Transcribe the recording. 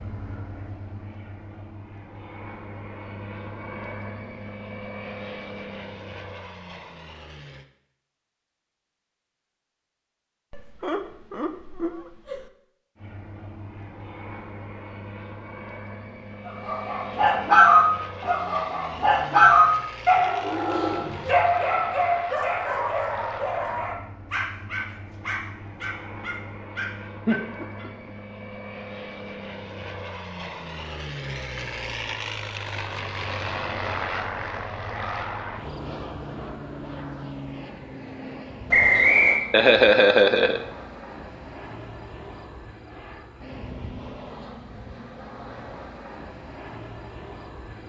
(no speech)